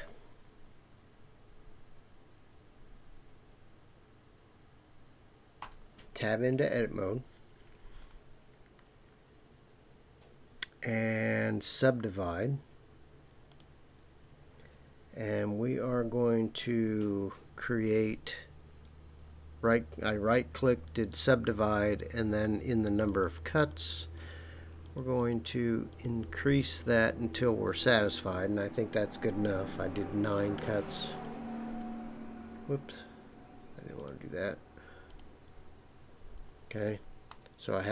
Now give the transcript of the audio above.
Tab into edit mode. And subdivide. And we are going to create, I right click, did subdivide, and then in the number of cuts we're going to increase that until we're satisfied, and I think that's good enough. I did 9 cuts. Whoops, I didn't want to do that. Okay, so I have